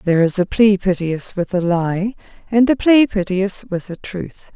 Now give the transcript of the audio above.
There is a plea piteous with a lie, and the plea piteous with the truth.